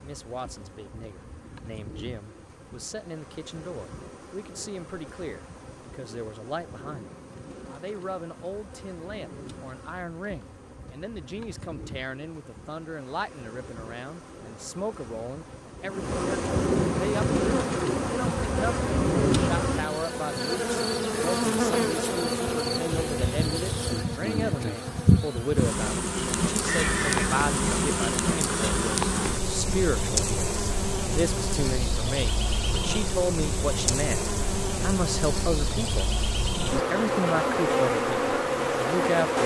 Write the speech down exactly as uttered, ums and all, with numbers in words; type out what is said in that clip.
Miss Watson's big nigger, named Jim, was sitting in the kitchen door. We could see him pretty clear, because there was a light behind him. Now they rub an old tin lamp or an iron ring, and then the genies come tearing in with the thunder and lightning a-ripping around, and the smoke a-rolling, and everything they're way up the roof. They don't think nothing of the shot tower up by the roofs, helping Sunday school keeper to bend over the head with it, or any other man, told the widow about it. She said that the advisors were hit by the twenty-four was spiritual. This was too many for me, but she told me what she meant. I must help other people. Everything I could for other people. Look after